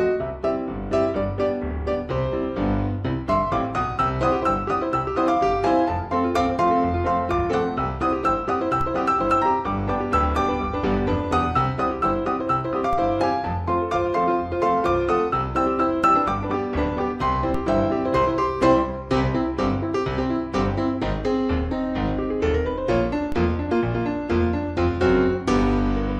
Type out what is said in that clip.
(no speech)